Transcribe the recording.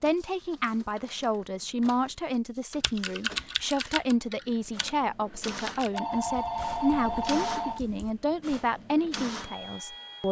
Then taking Anne by the shoulders, she marched her into the sitting room, shoved her into the easy chair opposite her own, and said, "Now begin at the beginning, and don't leave out any details."